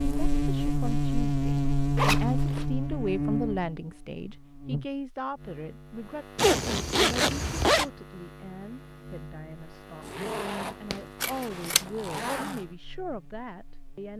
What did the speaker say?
left the ship on Tuesday, and as it steamed away from the landing stage, he gazed after it regretfully, and said Diana stopped, and I always will, you may be sure of that.